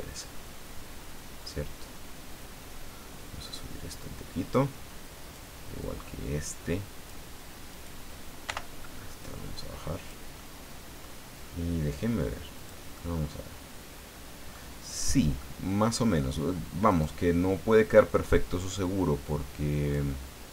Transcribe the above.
empresa, ¿cierto? Vamos a subir esto un poquito, igual que este. Vamos a bajar y déjenme ver, vamos a ver. Sí, más o menos, vamos, que no puede quedar perfecto, eso seguro, porque